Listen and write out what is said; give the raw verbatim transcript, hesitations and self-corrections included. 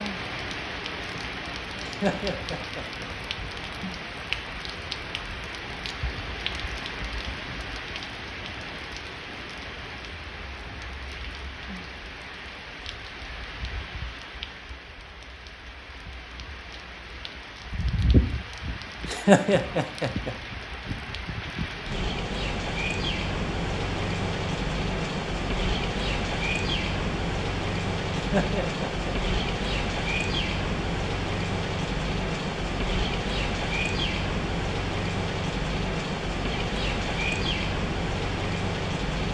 (no speech)